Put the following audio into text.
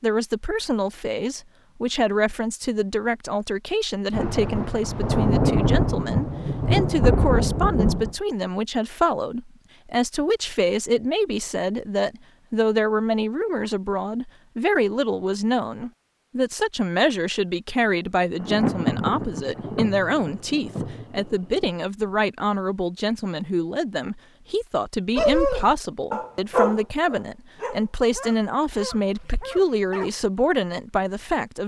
There was the personal phase, which had reference to the direct altercation that had taken place between the two gentlemen, and to the correspondence between them which had followed. As to which phase it may be said that, though there were many rumors abroad, very little was known. That such a measure should be carried by the gentlemen opposite, in their own teeth, at the bidding of the right honourable gentleman who led them, he thought to be impossible. From the cabinet, and placed in an office made peculiarly subordinate by the fact of